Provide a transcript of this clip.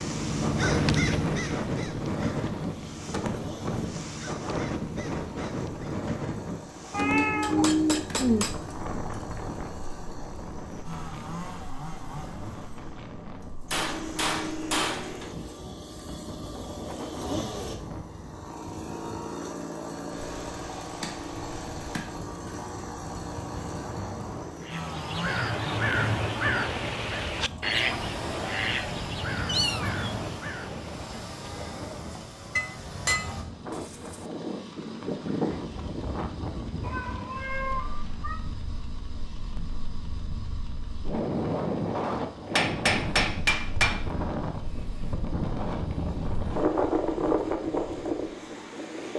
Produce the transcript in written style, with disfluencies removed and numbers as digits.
(no speech)